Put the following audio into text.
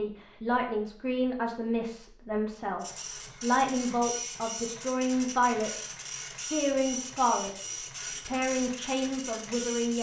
lightning green as the mists themselves, lightning bolts of destroying violet, searing scarlet, tearing chains of withering